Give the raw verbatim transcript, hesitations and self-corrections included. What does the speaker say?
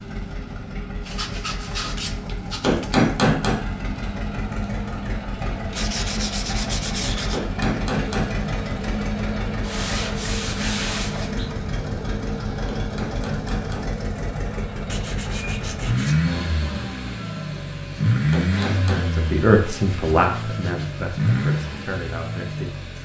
The earth seems to laugh at Naz's best efforts to turn it out empty.